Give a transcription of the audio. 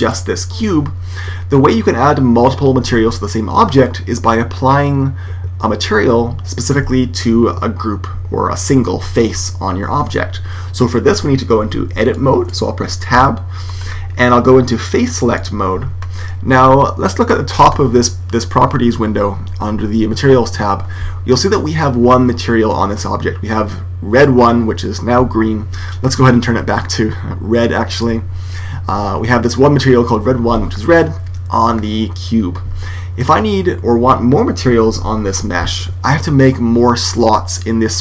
just this cube, the way you can add multiple materials to the same object is by applying a material specifically to a group or a single face on your object. So for this, we need to go into edit mode. So I'll press tab and I'll go into face select mode. Now let's look at the top of this properties window under the materials tab. You'll see that we have one material on this object. We have red 1, which is now green. Let's go ahead and turn it back to red actually. We have this one material called red 1, which is red, on the cube. If I need or want more materials on this mesh, I have to make more slots in this